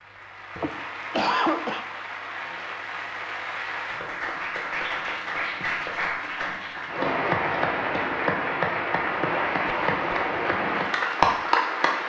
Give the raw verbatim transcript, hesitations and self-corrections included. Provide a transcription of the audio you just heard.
(no speech)